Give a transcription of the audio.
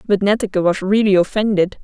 but Netteke was really offended.